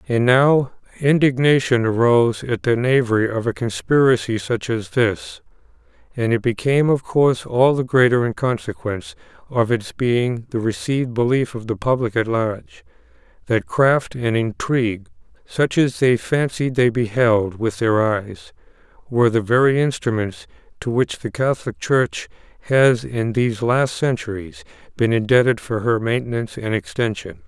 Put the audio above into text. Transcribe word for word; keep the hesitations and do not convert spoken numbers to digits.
And now indignation arose at the knavery of a conspiracy such as this, and it became of course all the greater in consequence of its being the received belief of the public at large, that craft and intrigue, such as they fancied they beheld with their eyes, were the very instruments to which the Catholic Church has in these last centuries been indebted for her maintenance and extension.